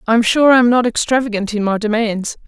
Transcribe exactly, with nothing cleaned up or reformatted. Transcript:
I'm sure I'm not extravagant in my demands.